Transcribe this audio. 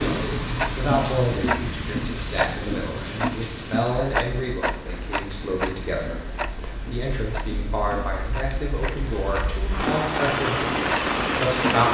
Without blowing it, each print is stacked in the middle. Melon and Rebus then came slowly together, the entrance being barred by a massive open door to a long pressure release, about